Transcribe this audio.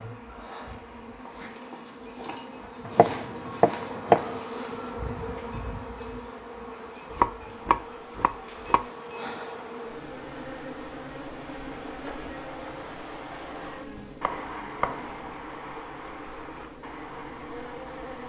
(no speech)